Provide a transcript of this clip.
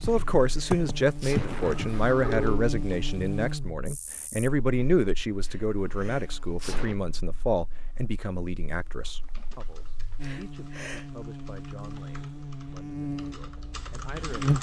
So of course, as soon as Jeff made the fortune, Myra had her resignation in next morning, and everybody knew that she was to go to a dramatic school for 3 months in the fall and become a leading actress. Novels, each of them published by John Lane, London, New York, and either of them